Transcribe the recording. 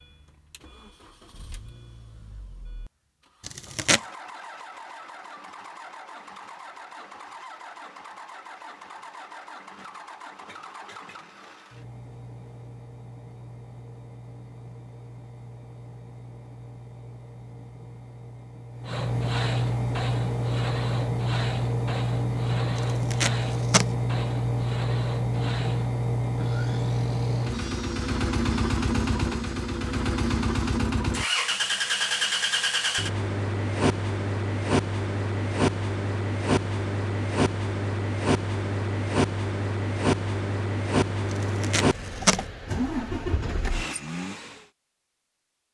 (no speech)